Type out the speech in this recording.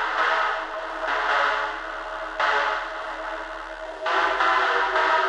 (no speech)